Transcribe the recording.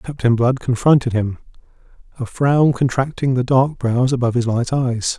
Captain Blood confronted him, a frown contracting the dark brows above his light eyes.